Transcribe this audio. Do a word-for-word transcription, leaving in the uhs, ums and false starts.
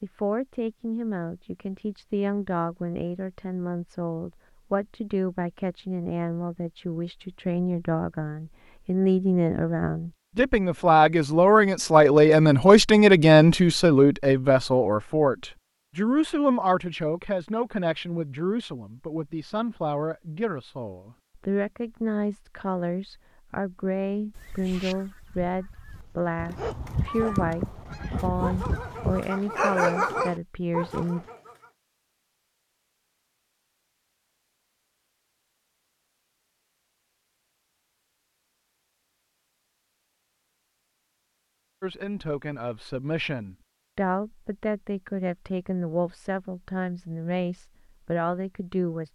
Before taking him out, you can teach the young dog when eight or ten months old what to do by catching an animal that you wish to train your dog on and leading it around. Dipping the flag is lowering it slightly and then hoisting it again to salute a vessel or fort. Jerusalem artichoke has no connection with Jerusalem, but with the sunflower girasol. The recognized colors are gray, brindle, red, black, pure white, fawn, or any color that appears in in token of submission. Doubt but that they could have taken the wolf several times in the race, but all they could do was